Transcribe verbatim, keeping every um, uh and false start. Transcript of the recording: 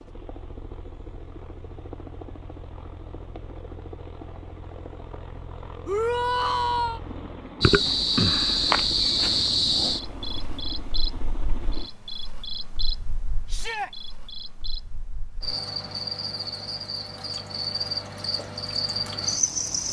(no speech)